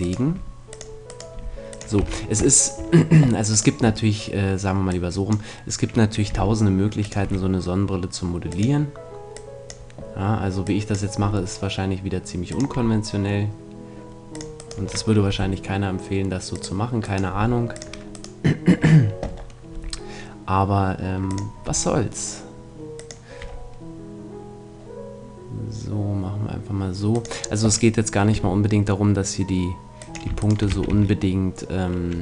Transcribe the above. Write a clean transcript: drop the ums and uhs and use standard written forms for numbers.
So, also es gibt natürlich, sagen wir mal lieber so rum, es gibt natürlich tausende Möglichkeiten, so eine Sonnenbrille zu modellieren. Ja, also wie ich das jetzt mache, ist wahrscheinlich wieder ziemlich unkonventionell. Und das würde wahrscheinlich keiner empfehlen, das so zu machen, keine Ahnung. Aber was soll's. So, machen wir einfach mal so. Also es geht jetzt gar nicht mal unbedingt darum, dass hier die Punkte so unbedingt